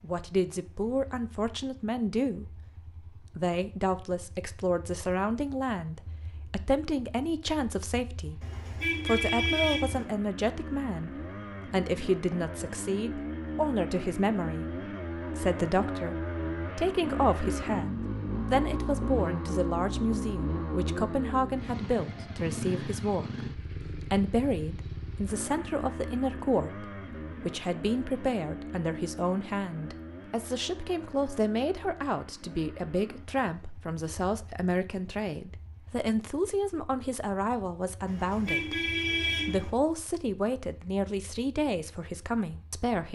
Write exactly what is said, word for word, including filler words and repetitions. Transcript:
What did the poor unfortunate men do? They doubtless explored the surrounding land, attempting any chance of safety, for the admiral was an energetic man, and if he did not succeed, honor to his memory, said the doctor, taking off his hat. Then it was borne to the large museum which Copenhagen had built to receive his work, and buried in the center of the inner court, which had been prepared under his own hand. As the ship came close, they made her out to be a big tramp from the South American trade. The enthusiasm on his arrival was unbounded. The whole city waited nearly three days for his coming. Spare him.